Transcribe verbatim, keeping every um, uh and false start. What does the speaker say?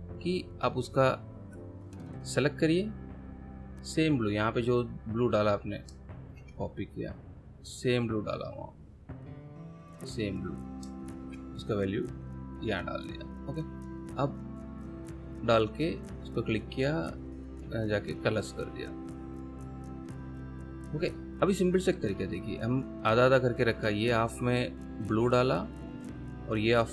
कि आप उसका सेलेक्ट करिए, सेम ब्लू, यहाँ पे जो ब्लू डाला आपने कॉपी किया, सेम ब्लू डाला वहाँ, सेम ब्लू, उसका वैल्यू यहाँ डाल दिया। ओके, अब डाल के उसको क्लिक किया, जाके कलर्स कर दिया। ओके, अभी सिंपल से तरीका देखिए, हम आधा आधा करके रखा, ये हाफ में ब्लू डाला और ये हाफ